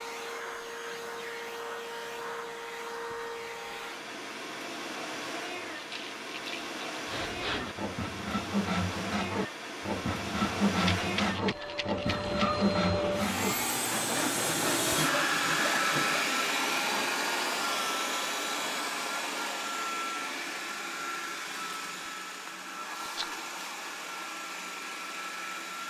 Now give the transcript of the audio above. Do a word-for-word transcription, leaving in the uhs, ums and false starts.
(no speech)